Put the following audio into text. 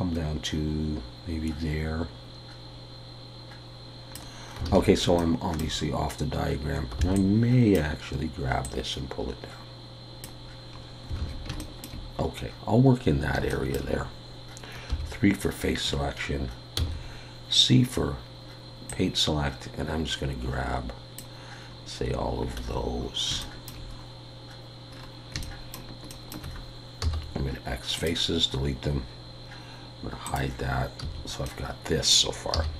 come down to maybe there. Okay, so I'm obviously off the diagram. I may actually grab this and pull it down. Okay, I'll work in that area there. 3 for face selection, C for paint select, and I'm just going to grab, say, all of those. I'm going to X faces, delete them. I'm going to hide that, so I've got this so far.